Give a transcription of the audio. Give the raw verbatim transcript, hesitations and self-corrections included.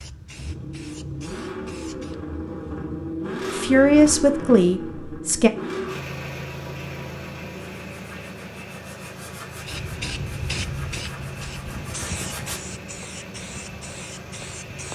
Furious with glee, Scat